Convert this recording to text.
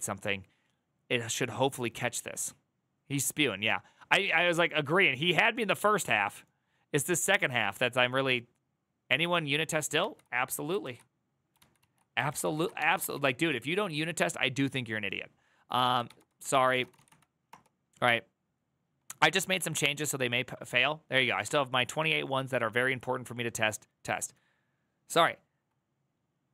something, it should hopefully catch this. He's spewing, yeah. I was like agreeing. He had me in the first half. It's the second half that I'm really... Anyone unit test still? Absolutely. Absolutely. Like, dude, if you don't unit test, I do think you're an idiot. Sorry. All right. I just made some changes so they may fail. There you go. I still have my 28 ones that are very important for me to test. Sorry.